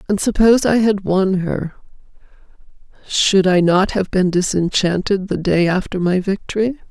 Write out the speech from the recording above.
And suppose I had won her. Should I not have been disenchanted the day after my victory?